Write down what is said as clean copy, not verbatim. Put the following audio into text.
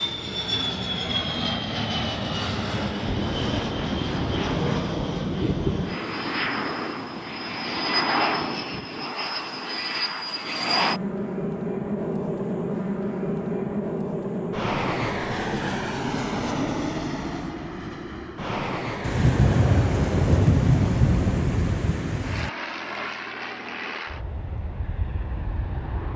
(no speech)